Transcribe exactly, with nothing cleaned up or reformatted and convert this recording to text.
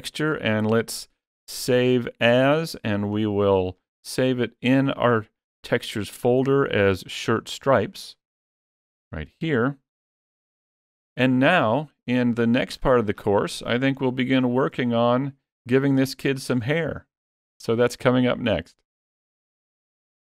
texture, and let's save as, and we will save it in our textures folder as shirt stripes right here. And now in the next part of the course, I think we'll begin working on giving this kid some hair. So that's coming up next.